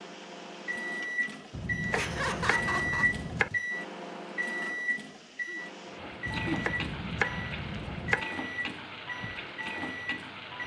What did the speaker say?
(no speech)